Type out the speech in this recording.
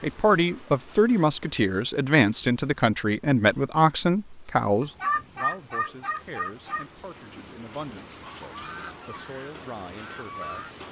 A party of 30 musketeers advanced into the country and met with oxen, cows, wild horses, hares, and partridges in abundance, the soil dry and fertile,